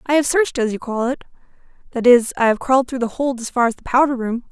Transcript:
I have searched, as you call it. That is, I have crawled through the hold as far as the powder room.